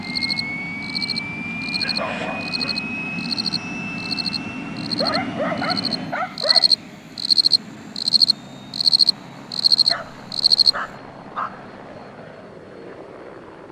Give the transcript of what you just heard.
(no speech)